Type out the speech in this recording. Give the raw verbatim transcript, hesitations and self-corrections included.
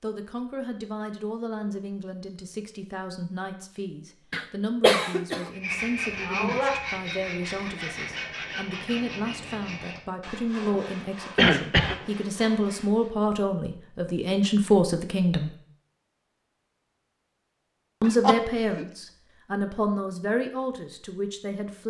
Though the conqueror had divided all the lands of England into sixty thousand knights' fees, the number of these was insensibly diminished by various artifices, and the king at last found that by putting the law in execution he could assemble a small part only of the ancient force of the kingdom. Of their parents, and upon those very altars to which they had fled